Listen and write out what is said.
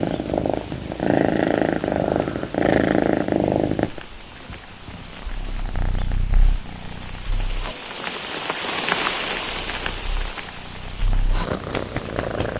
(no speech)